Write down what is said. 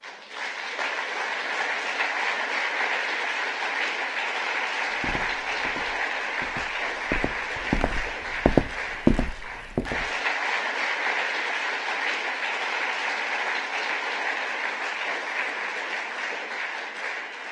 (no speech)